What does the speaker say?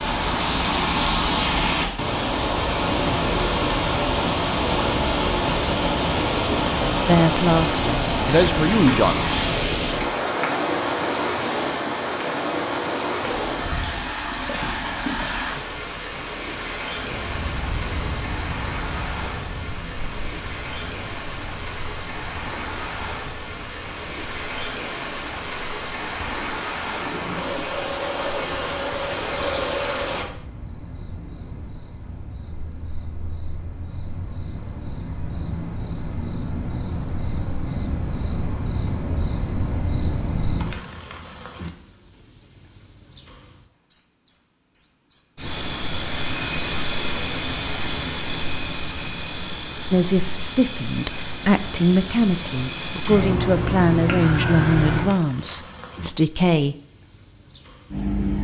Bare plaster. That is for you, John. As if stiffened, acting mechanically, according to a plan arranged long in advance. It's decay.